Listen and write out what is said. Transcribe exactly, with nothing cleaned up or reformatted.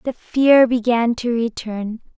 The fear began to return.